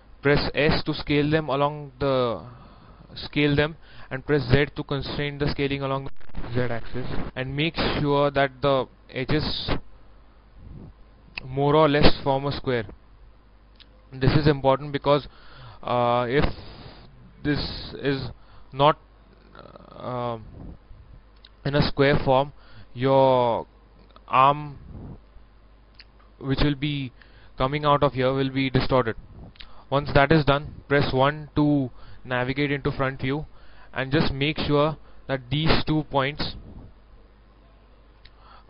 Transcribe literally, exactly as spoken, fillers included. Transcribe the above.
Press S to scale them along the scale them and press Z to constrain the scaling along the Z axis, and make sure that the edges more or less form a square. This is important because uh, if this is not uh, in a square form, your arm which will be coming out of here will be distorted. Once that is done, press one to navigate into front view, and just make sure that these two points